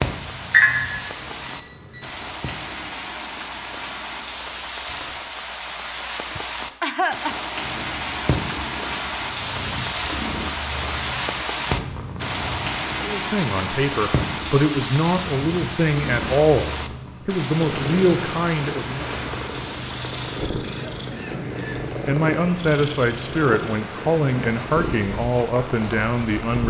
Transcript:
Thing on paper, but it was not a little thing at all. It was the most real kind of... And my unsatisfied spirit went calling and harking all up and down the